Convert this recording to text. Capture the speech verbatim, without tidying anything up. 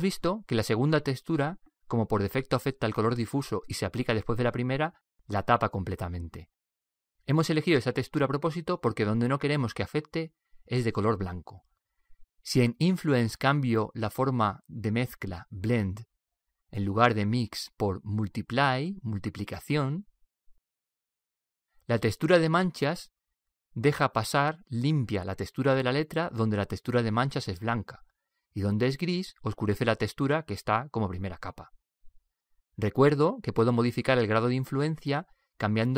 visto que la segunda textura, como por defecto afecta el color difuso y se aplica después de la primera, la tapa completamente. Hemos elegido esa textura a propósito porque donde no queremos que afecte es de color blanco. Si en Influence cambio la forma de mezcla, Blend, en lugar de Mix por Multiply, multiplicación, la textura de manchas deja pasar limpia la textura de la letra donde la textura de manchas es blanca, y donde es gris oscurece la textura que está como primera capa. Recuerdo que puedo modificar el grado de influencia cambiando